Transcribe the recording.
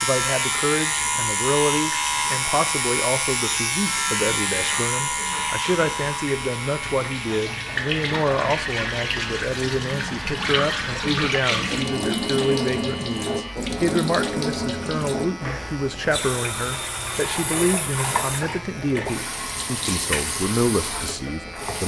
Vite had the courage and the virility, and possibly also the physique of Edward S. Burnham. I should, I fancy, have done much what he did. Leonora also imagined that Edward and Nancy picked her up and threw her down and soothed her purely vagrant needs. He had remarked to Mrs. Colonel Wooten, who was chaperoning her, that she believed in an omnipotent deity. Speak themselves were no less deceived than